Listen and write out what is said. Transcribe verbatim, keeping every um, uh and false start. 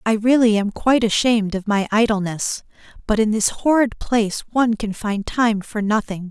I really am quite ashamed of my idleness, but in this horrid place one can find time for nothing.